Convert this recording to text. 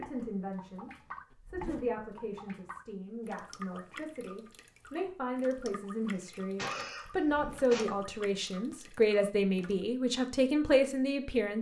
Recent inventions, such as the applications of steam, gas, and electricity, may find their places in history, but not so the alterations, great as they may be, which have taken place in the appearance